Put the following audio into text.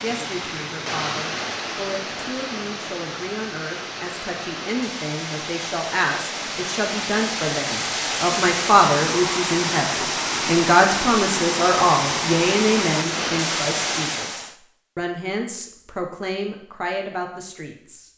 Yes, repeated her father, for if two of you shall agree on earth as touching anything that they shall ask, it shall be done for them of my Father which is in heaven. And God's promises are all, yea and amen, in Christ Jesus. Run hence, proclaim, cry it about the streets.